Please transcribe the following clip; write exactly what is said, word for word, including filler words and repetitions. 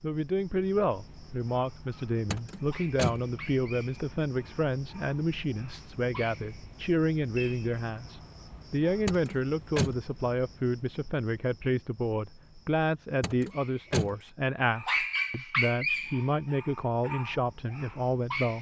"So we're doing pretty well," remarked Mister Damon, looking down on the field where Mister Fenwick's friends and the machinists were gathered, cheering and waving their hands. The young inventor looked over the supply of food Mister Fenwick had placed aboard, glanced at the other stores, and asked that he might make a call in Shopton if all went well.